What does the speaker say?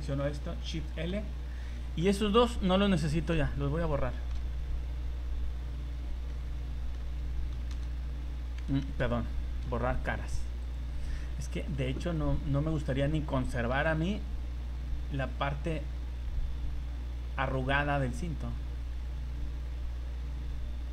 Selecciono esto, Shift L. Y esos dos no los necesito ya, los voy a borrar. Perdón, borrar caras. Es que de hecho no me gustaría ni conservar a mí la parte arrugada del cinto.